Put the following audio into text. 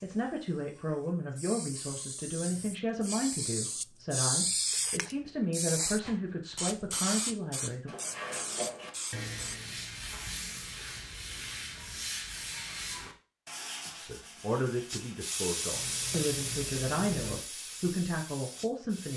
It's never too late for a woman of your resources to do anything she has a mind to do, said I. It seems to me that a person who could swipe a Carnegie Library... Ordered it to be disposed of. The living creature that I know of, who can tackle a whole symphony